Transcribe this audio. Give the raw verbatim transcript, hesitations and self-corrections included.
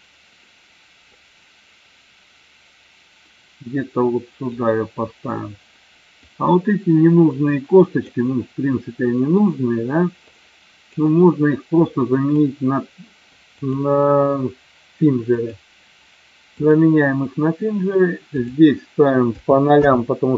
Где-то вот сюда я поставил. А вот эти ненужные косточки, ну, в принципе, они нужные, да? Ну, можно их просто заменить на, на финджере. Заменяем их на финджере. Здесь ставим по нолям, потому